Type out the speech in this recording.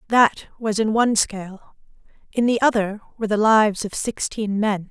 That was in one scale. In the other were the lives of 16 men.